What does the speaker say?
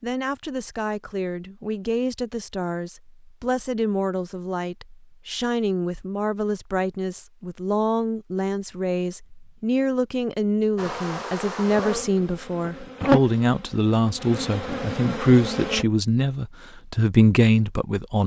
Then after the sky cleared, we gazed at the stars, blessed immortals of light, shining with marvelous brightness, with long lance rays, near-looking and new-looking, as if never seen before. Holding out to the last also, I think, proves that she was never to have been gained but with honour.